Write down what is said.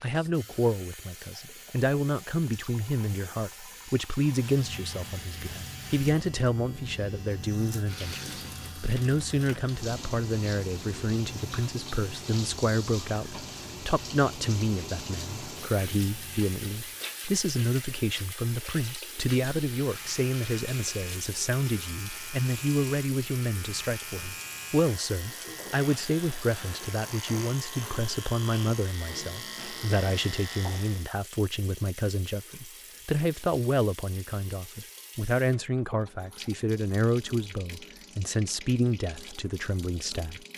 I have no quarrel with my cousin, and I will not come between him and your heart, which pleads against yourself on his behalf." He began to tell Montfichet of their doings and adventures, but had no sooner come to that part of the narrative referring to the prince's purse than the squire broke out. "Talk not to me of that man," cried he vehemently. "This is a notification from the prince to the Abbot of York, saying that his emissaries have sounded you, and that you are ready with your men to strike for him. Well, sir, I would say with reference to that which you once did press upon my mother and myself, that I should take your name and have fortune with my cousin Geoffrey, that I have thought well upon your kind offer." Without answering Carfax, he fitted an arrow to his bow, and sent speeding death to the trembling stag.